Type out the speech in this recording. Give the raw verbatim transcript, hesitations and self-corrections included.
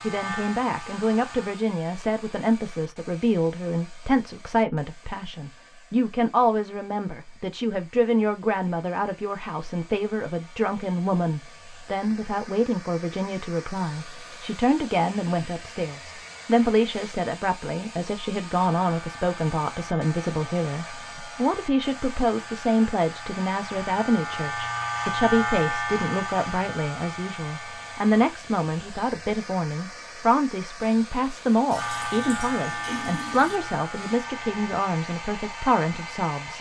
She then came back, and going up to Virginia, said with an emphasis that revealed her intense excitement of passion, "You can always remember that you have driven your grandmother out of your house in favor of a drunken woman." Then, without waiting for Virginia to reply, she turned again and went upstairs. Then Felicia said abruptly, as if she had gone on with a spoken thought to some invisible hearer, "What if he should propose the same pledge to the Nazareth Avenue Church?" The chubby face didn't look up brightly, as usual, and the next moment, without a bit of warning, Phronsie sprang past them all, even Polly, and flung herself into Mister King's arms in a perfect torrent of sobs.